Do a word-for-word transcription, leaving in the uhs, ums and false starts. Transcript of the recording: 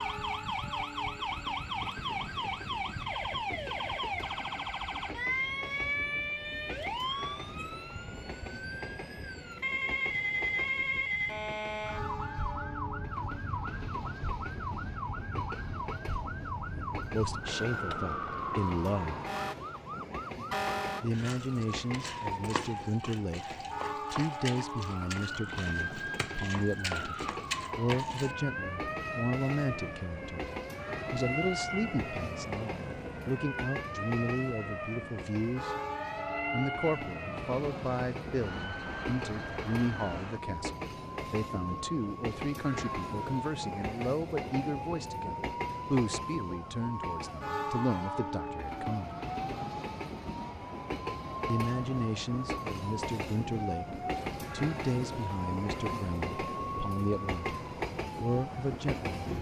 Most shameful thought, in love. The imaginations of Mister Gunter Lake, two days behind Mister Brenner upon the Atlantic, were of a gentler, more romantic character. Was a little sleepy place now, looking out dreamily over beautiful views, when the corporal, followed by Bill, entered the gloomy hall of the castle. They found two or three country people conversing in a low but eager voice together, who speedily turned towards them to learn if the doctor had come. The imaginations of Mister Gunter Lake, two days behind Mister Brenner upon the Atlantic, were of a gentleman